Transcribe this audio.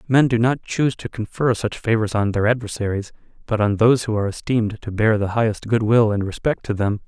Men do not choose to confer such favors on their adversaries, but on those who are esteemed to bear the highest goodwill and respect to them.